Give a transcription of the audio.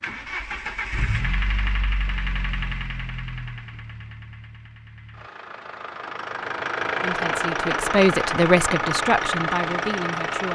Intensely to expose it to the risk of destruction by revealing her true